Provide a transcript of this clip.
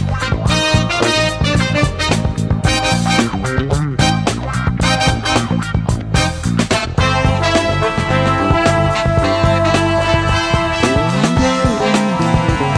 (no speech)